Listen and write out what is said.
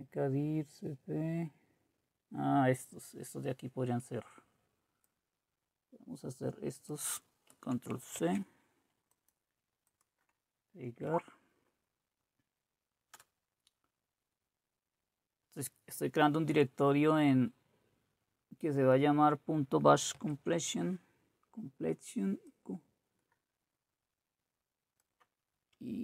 Cadir CP. Estos de aquí podrían ser. Vamos a hacer estos. Control C. Pegar. Estoy creando un directorio que se va a llamar .bash completion y